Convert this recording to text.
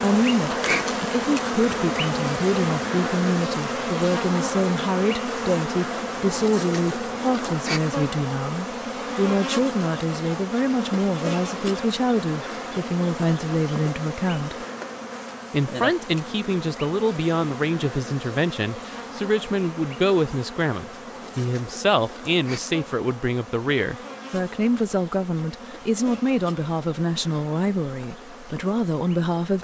I mean that if we could be contented in a free community to work in the same hurried, dirty, disorderly, heartless way as we do now, we might shorten our day's labour very much more than I suppose we shall do, taking all kinds of labour into account. In front and keeping just a little beyond the range of his intervention, Sir Richmond would go with Miss Grammont. He himself and Miss Seyffert would bring up the rear. Her claim for self-government is not made on behalf of national rivalry, but rather on behalf of